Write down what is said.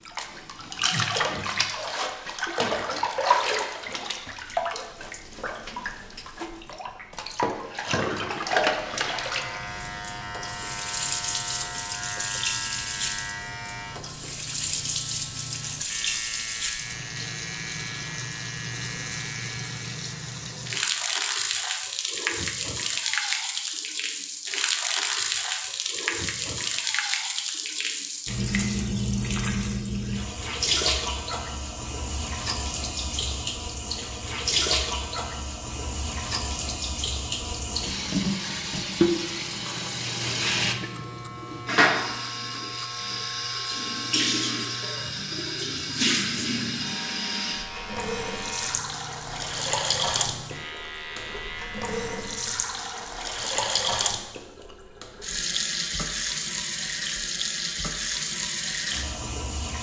(no speech)